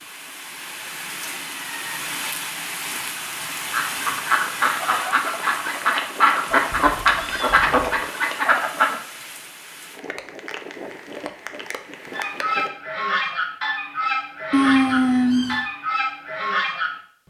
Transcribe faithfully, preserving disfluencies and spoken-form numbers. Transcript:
(no speech)